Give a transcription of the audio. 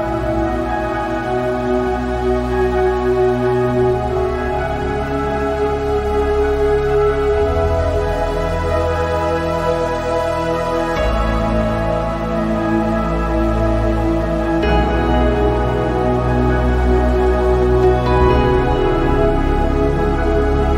(no speech)